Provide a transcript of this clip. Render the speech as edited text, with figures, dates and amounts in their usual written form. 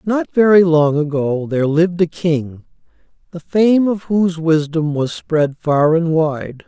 Not very long ago there lived a king, the fame of whose wisdom was spread far and wide.